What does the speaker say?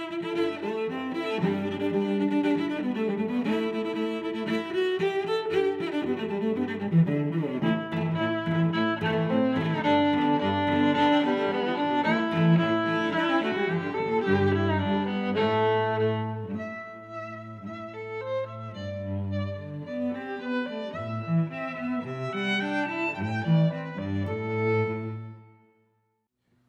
(no speech)